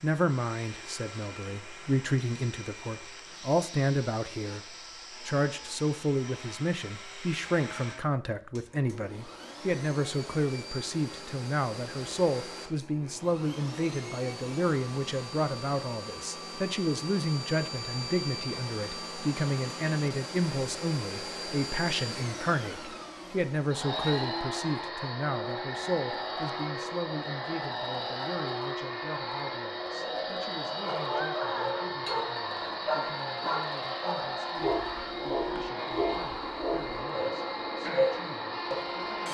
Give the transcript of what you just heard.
"Never mind," said Milbury, retreating into the court. "I'll stand about here." Charged so fully with his mission, he shrank from contact with anybody. He had never so clearly perceived till now that her soul was being slowly invaded by a delirium which had brought about all this, that she was losing judgment and dignity under it, becoming an animated impulse only, a passion incarnate. He had never so clearly perceived till now that her soul was being slowly invaded by a delirium which had brought about all this, that she was losing judgment and dignity under it, becoming an animated impulse only, a passion incarnate.